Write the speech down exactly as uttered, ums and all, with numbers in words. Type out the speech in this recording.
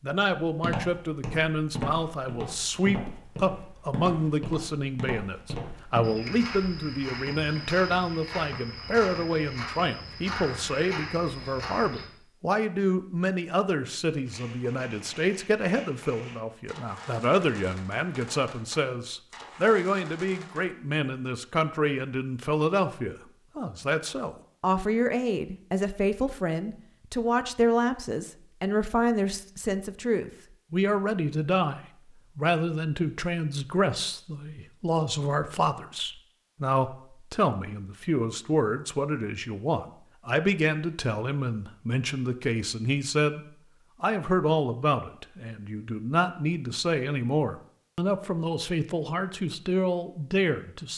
Then I will march up to the cannon's mouth. I will sweep up among the glistening bayonets. I will leap into the arena and tear down the flag and bear it away in triumph. People say because of our harbor. Why do many other cities of the United States get ahead of Philadelphia? Now, that other young man gets up and says, there are going to be great men in this country and in Philadelphia. Oh, is that so? Offer your aid as a faithful friend to watch their lapses and refine their sense of truth. We are ready to die rather than to transgress the laws of our fathers. Now, tell me in the fewest words what it is you want. I began to tell him and mentioned the case, and he said, I have heard all about it, and you do not need to say any more. And up from those faithful hearts who still dared to